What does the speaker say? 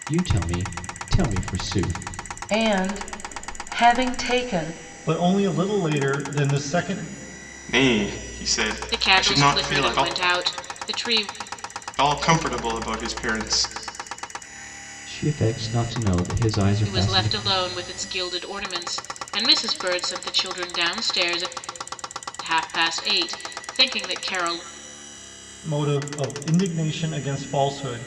You tell me forsooth. And, having taken... But only a little later than the second... Nay, he said, the candles flickered and went out. The tree... all comfortable about his parents. She affects not to know that his eyes are fastened... He was left alone with its gilded ornaments, and Mrs. Bird sent the children downstairs at 8:30, thinking that Carol... motive of indignation against falsehood